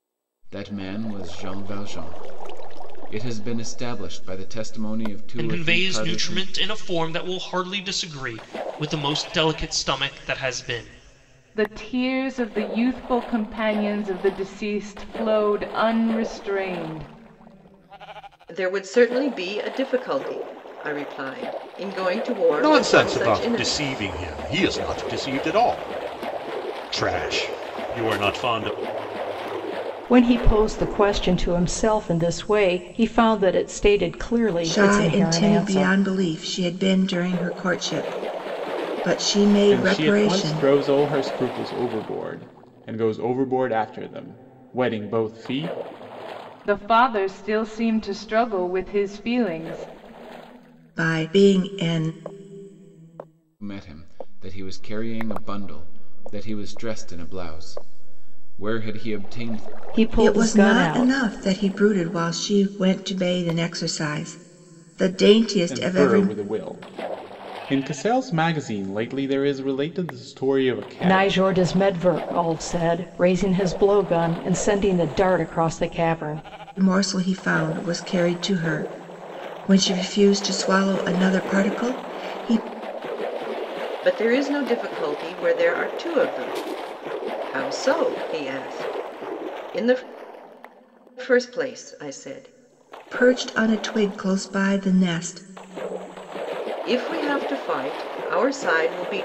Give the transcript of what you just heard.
That man was Jean Valjean. It has been established by the testimony of two and conveys nutriment in a form that will hardly disagree with the most delicate stomach that has been. The tears of the youthful companions of the deceased flowed unrestrained. There would certainly be a difficulty, I replied, in going to war. Nonsense about deceiving him. He is not deceived at all. Trash. You are not fond of... When he posed the question to himself in this way, he found that it stated clearly its inherent answer. Shy and timid beyond belief she had been during her courtship, but she made reparation. She at once throws all her scruples overboard, and goes overboard after them, wetting both feet. The father still seemed to struggle with his feelings. By being met him, that he was carrying a bundle, that he was dressed in a blouse. Where had he obtained... He pulled his gun out. It was not enough that he brooded while she went to bathe and exercise. The daintiest of every... with a will. In Cassell's magazine lately there is related the story of a cat. Nijor des Medver, Ulf said, raising his blowgun and sending the dart across the cavern. The morsel he found was carried to her. When she refused to swallow another particle, he... But there is no difficulty where there are two of them. How so? He asked. In the first place, I said. Perched on a twig close by the nest. If we have to fight, our side will be